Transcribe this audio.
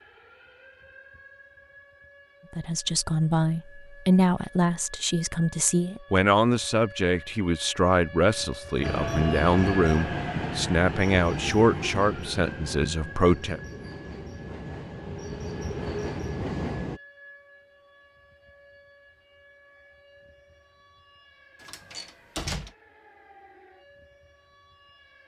that has just gone by, and now at last she has come to see it. When on the subject, he would stride restlessly up and down the room, snapping out short, sharp sentences of protest.